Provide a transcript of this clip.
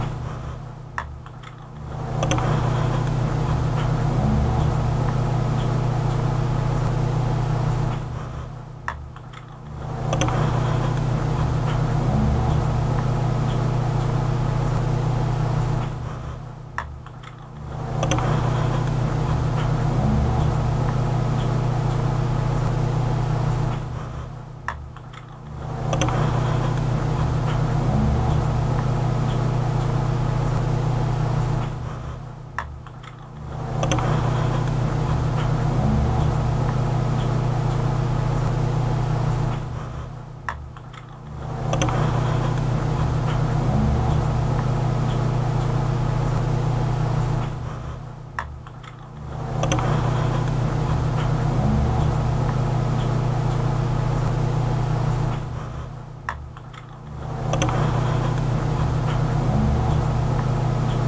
(no speech)